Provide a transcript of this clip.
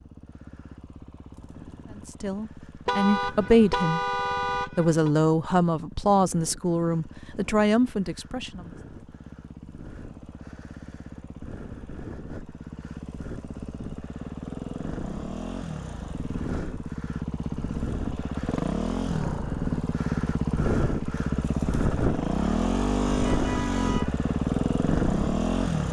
And still, Annie obeyed him. There was a low hum of applause in the schoolroom, a triumphant expression on his face.